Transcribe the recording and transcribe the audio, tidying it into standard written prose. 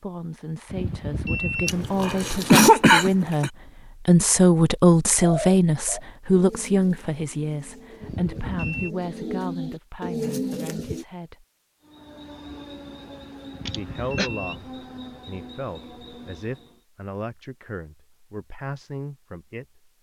Pawns and satyrs would have given all they possessed to win her, and so would old Silvanus, who looks young for his years, and Pan, who wears a garland of pine leaves around his head. He held aloft, and he felt as if an electric current were passing from it